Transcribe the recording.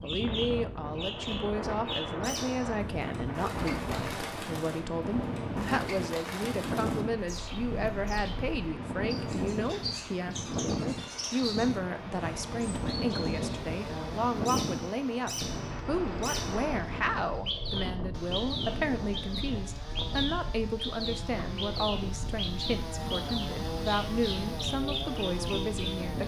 Believe me, I'll let you boys off as lightly as I can and not leave you, was what he told them. That was as neat a compliment as you ever had paid you, Frank, do you know? He asked politely. You remember that I sprained my ankle yesterday, and a long walk would lay me up. Who, what, where, how? Demanded Will, apparently confused, and not able to understand what all these strange hints portended. About noon, some of the boys were busy near the